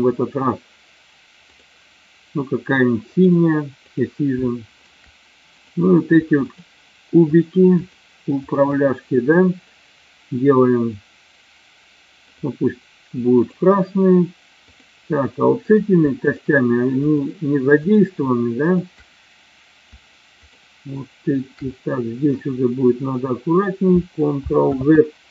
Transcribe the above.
в этот раз. Ну, какая-нибудь синяя, Precision. Ну, вот эти вот кубики, управляшки, да, делаем. Ну, пусть будут красные. Так, а вот с этими костями, они не задействованы, да. Вот эти, так, здесь уже будет надо аккуратней. Ctrl-Z.